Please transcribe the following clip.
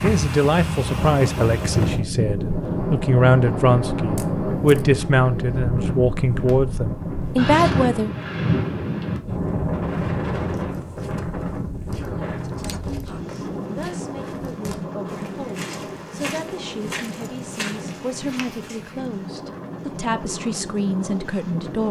"Here's a delightful surprise, Alexei," she said, looking around at Vronsky, who had dismounted and was walking towards them. "In bad weather." Thus making the roof over the home, so that the chute in heavy seas was hermetically closed. The tapestry screens and curtained doors